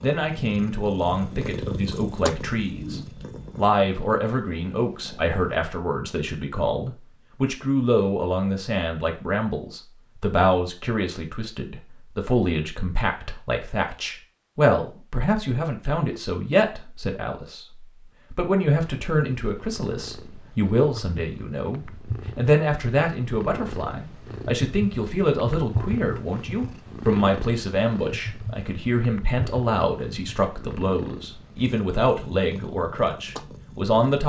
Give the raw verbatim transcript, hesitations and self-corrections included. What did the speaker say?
Then I came to a long thicket of these oak like trees—live or evergreen oaks I heard afterwards they should be called—which grew low along the sand like brambles, the boughs curiously twisted, the foliage compact like thatch. "Well, perhaps you haven't found it so yet," said Alice. "But when you have to turn into a chrysalis—you will some day, you know—and then after that into a butterfly, I should think you'll feel it a little queer, won't you?" From my place of ambush I could hear him pant aloud as he struck the blows. Even without leg or crutch, was on the top